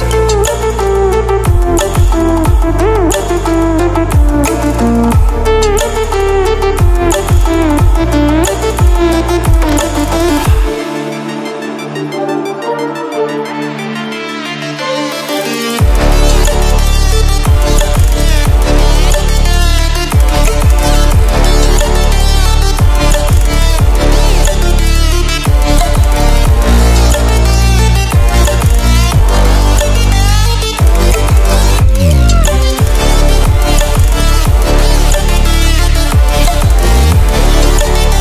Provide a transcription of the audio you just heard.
(no speech)